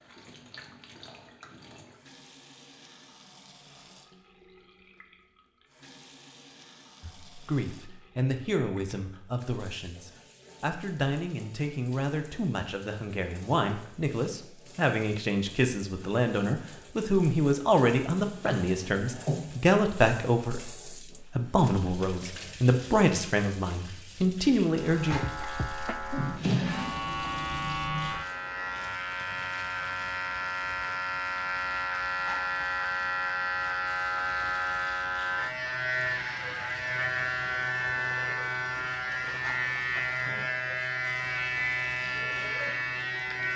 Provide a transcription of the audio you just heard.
Grief and the heroism of the Russians. After dining and taking rather too much of the Hungarian wine, Nicholas, having exchanged kisses with the landowner, with whom he was already on the friendliest terms, galloped back over abominable roads in the brightest frame of mind, continually urging...